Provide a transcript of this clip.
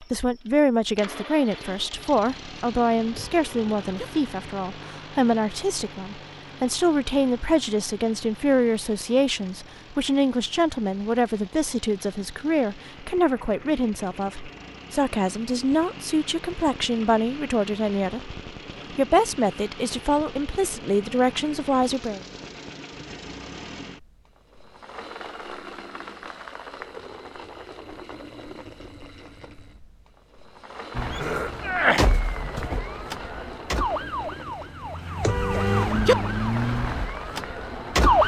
This went very much against the grain at first, for, although I am scarcely more than a thief after all, I am an artistic one, and still retain the prejudice against inferior associations, which an English gentleman, whatever the vicissitudes of his career, can never quite rid himself of. Sarcasm does not suit your complexion, Bunny, retorted Henrietta. Your best method is to follow implicitly the directions of wiser brains.